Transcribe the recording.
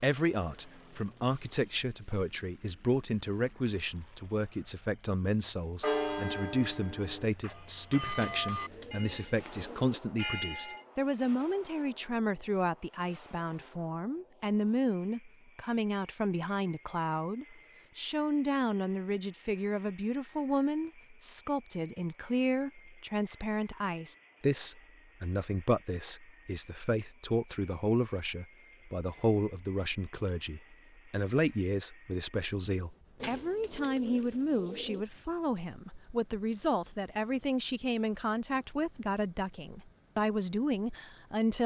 Every art, from architecture to poetry, is brought into requisition to work its effect on men's souls and to reduce them to a state of stupefaction, and this effect is constantly produced. There was a momentary tremor throughout the ice-bound form, and the moon, coming out from behind a cloud, shone down on the rigid figure of a beautiful woman sculpted in clear, transparent ice. This, and nothing but this, is the faith taught through the whole of Russia by the whole of the Russian clergy, and of late years with a special zeal. Every time he would move, she would follow him, with the result that everything she came in contact with got a ducking. I was doing until